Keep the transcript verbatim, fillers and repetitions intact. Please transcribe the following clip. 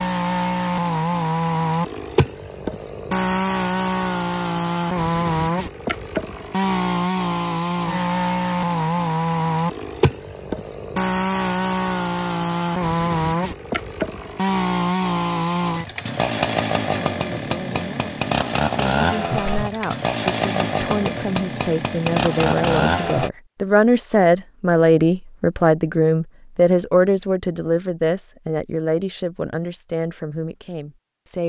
From his face whenever they were alone together. The runner said, my lady, replied the groom, that his orders were to deliver this, and that your ladyship would understand from whom it came. Say